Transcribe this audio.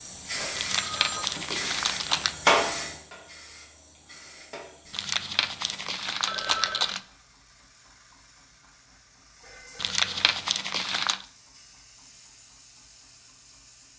(no speech)